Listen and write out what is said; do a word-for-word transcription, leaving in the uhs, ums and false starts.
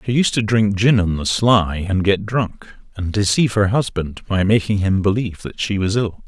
who used to drink gin on the sly and get drunk, and deceive her husband by making him believe that she was ill.